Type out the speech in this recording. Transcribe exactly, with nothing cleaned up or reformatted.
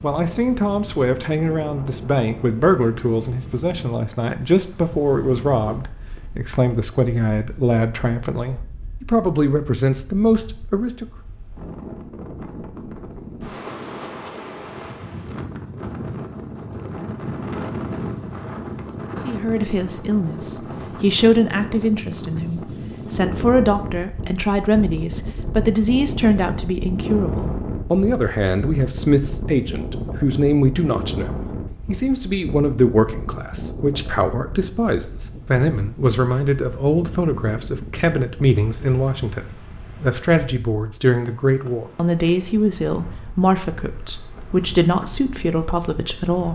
Well, I seen Tom Swift hanging around this bank with burglar tools in his possession last night, just before it was robbed," exclaimed the squinty-eyed lad triumphantly. "He probably represents the most aristocratic..." He heard of his illness. He showed an active interest in him, sent for a doctor, and tried remedies, but the disease turned out to be incurable. On the other hand, we have Smith's agent, whose name we do not know. He seems to be one of the working class, which Powart despises." Van Emmon was reminded of old photographs of cabinet meetings in Washington, of strategy boards during the Great War. On the days he was ill, Marfa cooked, which did not suit Fyodor Pavlovitch at all.